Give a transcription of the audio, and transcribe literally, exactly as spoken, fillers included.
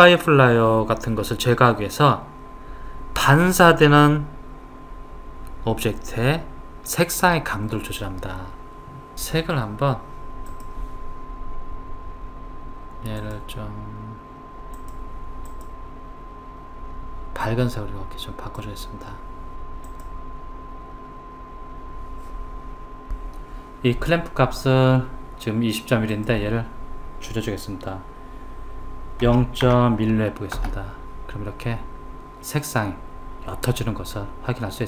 파이어플라이어 같은 것을 제거하기 위해서 반사되는 오브젝트의 색상의 강도를 조절합니다. 색을 한번 얘를 좀 밝은 색으로 이렇게 좀 바꿔주겠습니다. 이 클램프 값을 지금 이십 점 일인데 얘를 줄여주겠습니다. 영 점 일로 해보겠습니다. 그럼 이렇게 색상이 옅어지는 것을 확인할 수 있습니다.